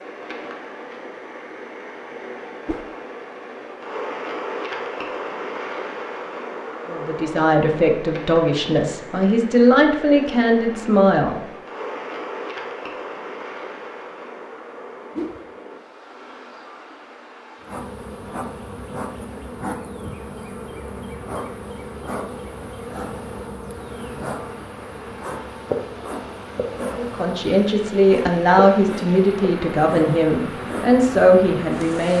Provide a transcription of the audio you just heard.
The desired effect of doggishness by his delightfully candid smile. Conscientiously allow his timidity to govern him, and so he had remained